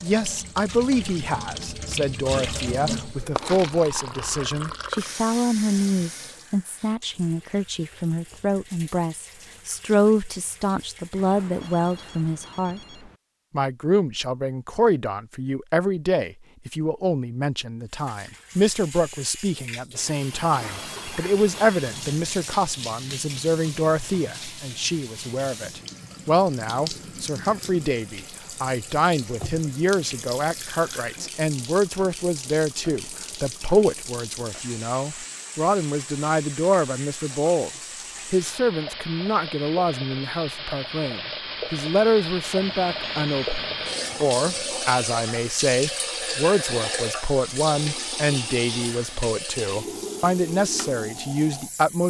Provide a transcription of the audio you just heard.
Yes, I believe he has, said Dorothea with a full voice of decision. She fell on her knees and, snatching a kerchief from her throat and breast, strove to staunch the blood that welled from his heart. My groom shall bring Corydon for you every day, if you will only mention the time. Mr. Brooke was speaking at the same time, but it was evident that Mr. Casaubon was observing Dorothea, and she was aware of it. Well now, Sir Humphrey Davy, I dined with him years ago at Cartwright's, and Wordsworth was there too. The poet Wordsworth, you know. Rawdon was denied the door by Mr. Bowles. His servants could not get a lodgment in the house at Park Lane. His letters were sent back unopened. Or, as I may say, Wordsworth was poet 1, and Davy was poet 2. I find it necessary to use the utmost